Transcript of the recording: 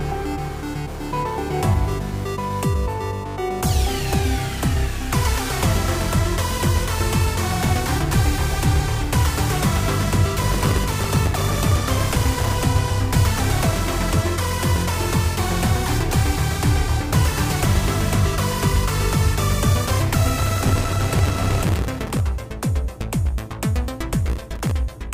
(no speech)